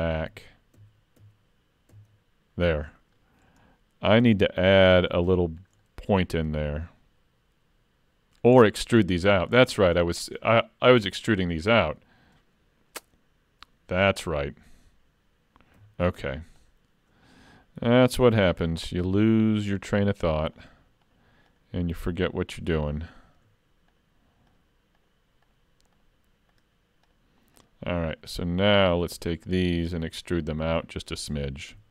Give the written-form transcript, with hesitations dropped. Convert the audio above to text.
back. There. I need to add a little point in there. Or extrude these out. That's right. I was extruding these out. That's right. Okay. That's what happens. You lose your train of thought and you forget what you're doing. All right. So now let's take these and extrude them out just a smidge.